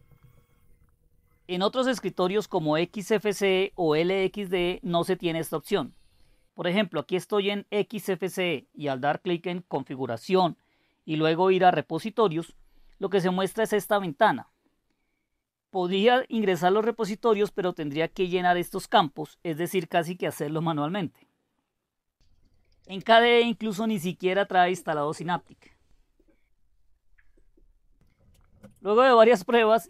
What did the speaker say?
En otros escritorios como XFCE o LXDE no se tiene esta opción. Por ejemplo, aquí estoy en XFCE y al dar clic en configuración y luego ir a repositorios, lo que se muestra es esta ventana. Podría ingresar los repositorios, pero tendría que llenar estos campos, es decir, casi que hacerlo manualmente. En KDE incluso ni siquiera trae instalado Synaptic. Luego de varias pruebas